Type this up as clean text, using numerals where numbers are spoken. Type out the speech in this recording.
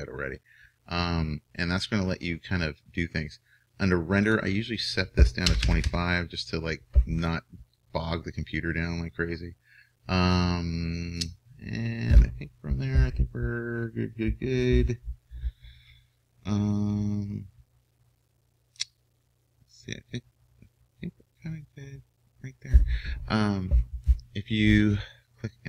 already. And that's going to let you kind of do things. Under render, I usually set this down to 25 just to like not bog the computer down like crazy. And I think from there, I think we're good. Let's see, I think we're kind of good right there. If you click